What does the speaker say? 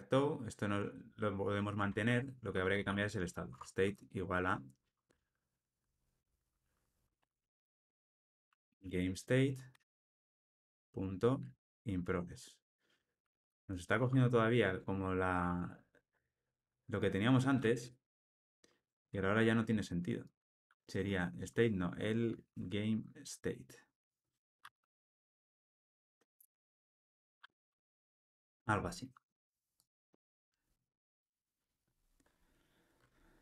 Esto no lo podemos mantener, lo que habría que cambiar es el estado. State igual a GameState.inProgress. Nos está cogiendo todavía como lo que teníamos antes, y ahora ya no tiene sentido. Sería state, no, el GameState. Algo así.